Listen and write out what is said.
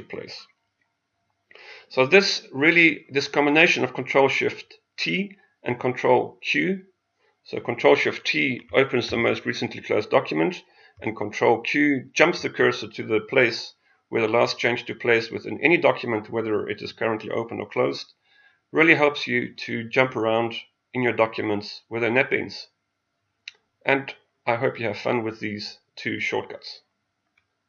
place. So this combination of Control-Shift-T and Control-Q, so Control-Shift-T opens the most recently closed document, and Control-Q jumps the cursor to the place where the last change took place within any document, whether it is currently open or closed, really helps you to jump around in your documents with their NetBeans. And I hope you have fun with these two shortcuts.